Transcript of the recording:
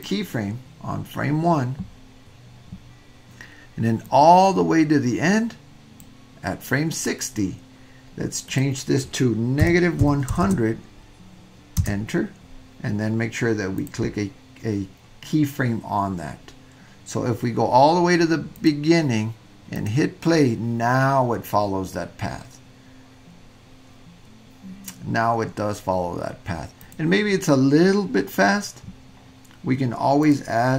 keyframe on frame 1, and then all the way to the end at frame 60. Let's change this to -100, enter, and then make sure that we click a keyframe on that. So if we go all the way to the beginning and hit play, now it follows that path. Now it does follow that path. And maybe it's a little bit fast. We can always add